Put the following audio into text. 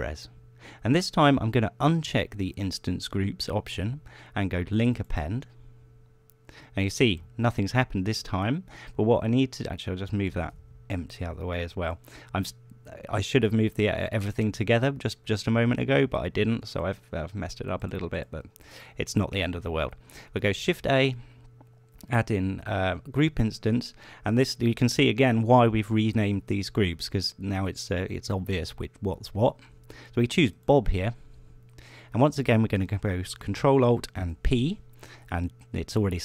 Postgres. And this time I'm going to uncheck the instance groups option and go to link append. And you see nothing's happened this time, but what I need to actually, I'll just move that empty out of the way as well. I should have moved the everything together just a moment ago, but I didn't, so I've messed it up a little bit, but it's not the end of the world. We'll go Shift A, add in group instance, and this you can see again why we've renamed these groups, because now it's obvious what's what. So we choose Bob here, and once again we're going to go Control Alt and P, and it's already